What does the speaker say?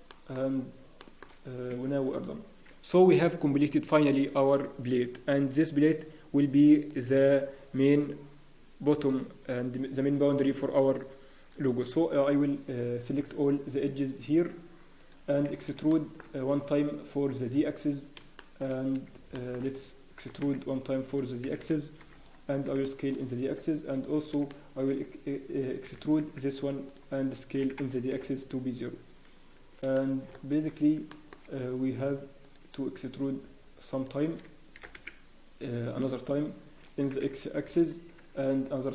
So we have completed finally our plate, and this plate will be the main bottom and the main boundary for our logo. So I will select all the edges here and extrude one time for the z-axis, and let's extrude one time for the z-axis, and I will scale in the z-axis, and also I will extrude this one and scale in the z-axis to be 0. And basically we have to extrude some time, another time in the x-axis, and another